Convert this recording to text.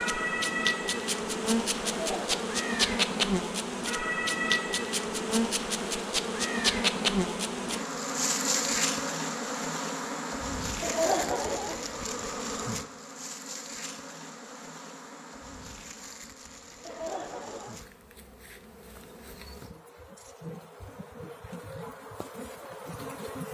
(no speech)